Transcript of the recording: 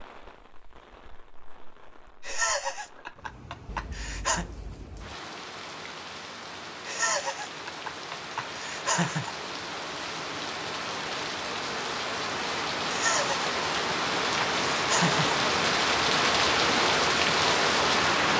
(no speech)